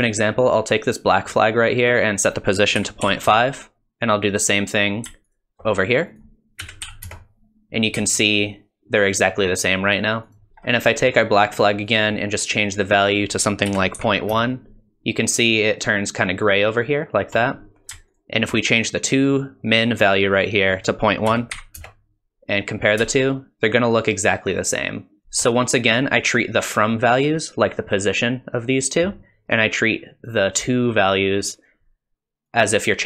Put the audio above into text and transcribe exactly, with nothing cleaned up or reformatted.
An example, I'll take this black flag right here and set the position to zero point five, and I'll do the same thing over here. And you can see they're exactly the same right now. And if I take our black flag again and just change the value to something like zero point one, you can see it turns kind of gray over here like that. And if we change the to min value right here to zero point one and compare the two, they're going to look exactly the same. So once again, I treat the from values like the position of these two, and I treat the to values as if you're